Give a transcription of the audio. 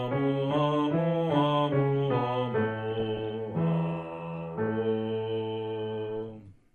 (no speech)